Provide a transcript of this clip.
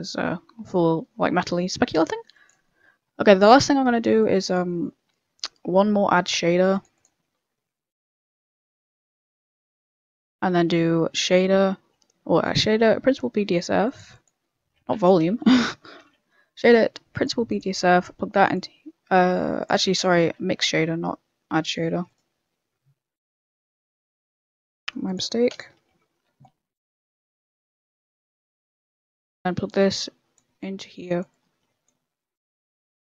is full white metal-y specular thing. Okay, the last thing I'm going to do is one more add shader. And then do shader, or shader principal BDSF, not volume. Shader principal BDSF, plug that into, actually sorry, mix shader, not add shader. My mistake. And plug this into here.